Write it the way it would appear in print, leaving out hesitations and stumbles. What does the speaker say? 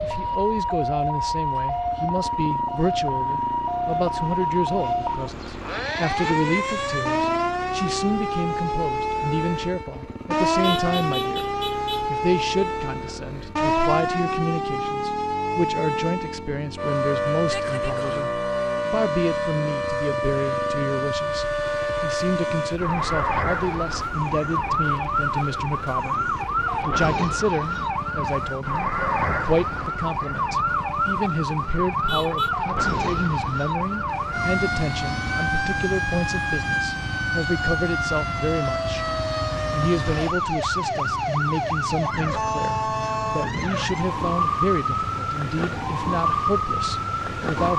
If he always goes on in the same way, he must be virtually about 200 years old at present. After the relief of tears, she soon became composed and even cheerful. At the same time, my dear, if they should condescend to reply to your communications, which our joint experience renders most improbable, far be it from me to be a barrier to your wishes. He seemed to consider himself hardly less indebted to me than to Mr. Micawber, which I consider, as I told him, quite the compliment. Even his impaired power of concentrating his memory and attention on particular points of business has recovered itself very much, and he has been able to assist us in making some things clear that we should have found very difficult, indeed, if not hopeless, without